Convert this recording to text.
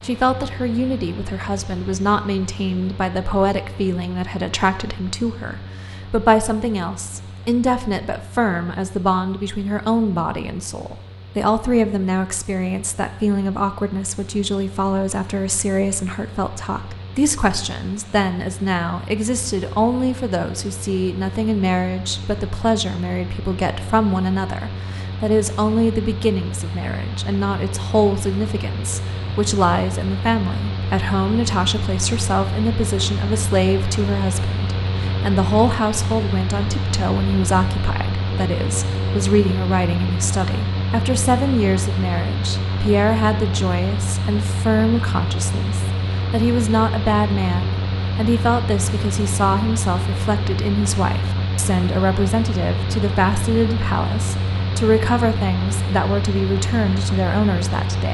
She felt that her unity with her husband was not maintained by the poetic feeling that had attracted him to her, but by something else, indefinite but firm as the bond between her own body and soul. They all three of them now experienced that feeling of awkwardness which usually follows after a serious and heartfelt talk. These questions, then as now, existed only for those who see nothing in marriage but the pleasure married people get from one another, that is, only the beginnings of marriage, and not its whole significance, which lies in the family. At home, Natasha placed herself in the position of a slave to her husband, and the whole household went on tiptoe when he was occupied, that is, was reading or writing in his study. After 7 years of marriage, Pierre had the joyous and firm consciousness that he was not a bad man, and he felt this because he saw himself reflected in his wife. Send a representative to the faceted palace to recover things that were to be returned to their owners that day.